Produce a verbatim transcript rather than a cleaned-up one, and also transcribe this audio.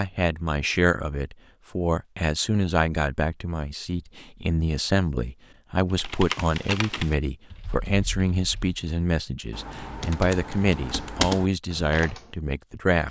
I had my share of it, for as soon as I got back to my seat in the assembly, I was put on every committee for answering his speeches and messages, and by the committees always desired to make the draft.